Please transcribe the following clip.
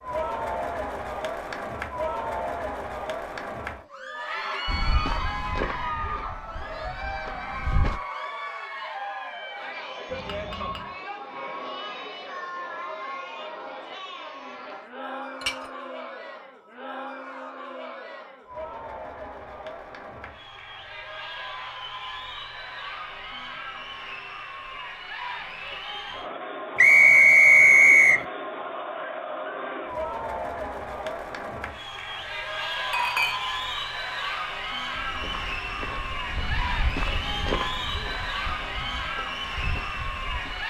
(no speech)